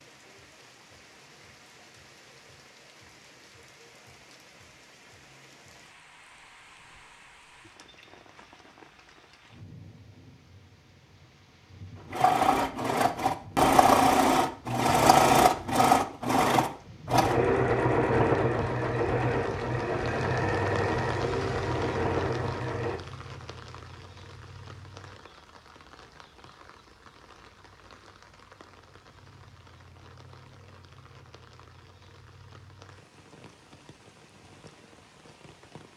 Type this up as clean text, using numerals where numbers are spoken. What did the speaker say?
(no speech)